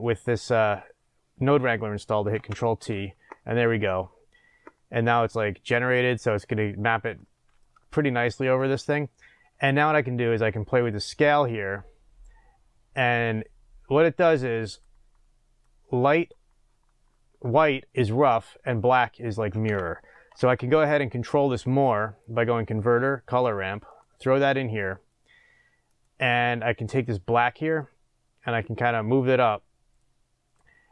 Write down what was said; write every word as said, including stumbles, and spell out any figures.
with this uh, Node Wrangler installed to hit Control T, and there we go. And now it's like generated, so it's going to map it pretty nicely over this thing. And now what I can do is I can play with the scale here, and what it does is light white is rough and black is like mirror. So I can go ahead and control this more by going converter, color ramp, throw that in here, and I can take this black here and I can kind of move it up,